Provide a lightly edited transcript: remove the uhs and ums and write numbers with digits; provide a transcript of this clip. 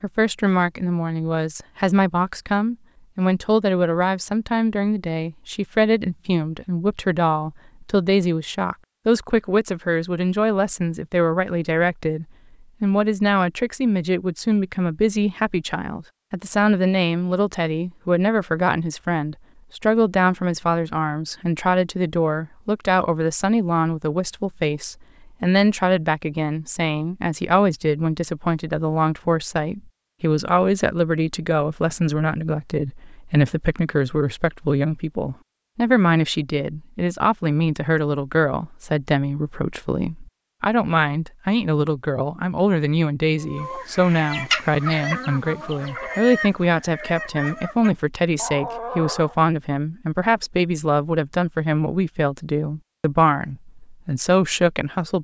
Her first remark in the morning was, "Has my box come?" And when told that it would arrive sometime during the day, she fretted and fumed and whipped her doll till Daisy was shocked. Those quick wits of hers would enjoy lessons if they were rightly directed, and what is now a tricksy midget would soon become a busy, happy child. At the sound of the name, little Teddy, who had never forgotten his friend, struggled down from his father's arms and trotted to the door, looked out over the sunny lawn with a wistful face, and then trotted back again, saying, as he always did when disappointed at the longed-for sight, he was always at liberty to go if lessons were not neglected, and if the picnickers were respectable young people. "Never mind if she did. It is awfully mean to hurt a little girl," said Demi reproachfully. "I don't mind. I ain't a little girl. I'm older than you and Daisy. So now," cried Nan ungratefully. "I really think we ought to have kept him, if only for Teddy's sake. He was so fond of him, and perhaps baby's love would have done for him what we failed to do." The barn, and so shook and hustled